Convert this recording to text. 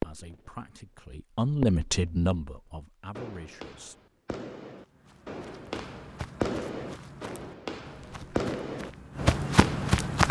as a practically unlimited number of avaricious